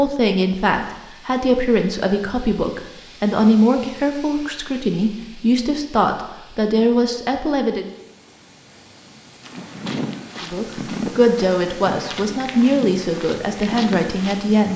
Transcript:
The whole thing, in fact, had the appearance of a copy book, and on a more careful scrutiny Eustace thought that there was ample evidence that the book, good though it was not nearly so good as the handwriting at the end.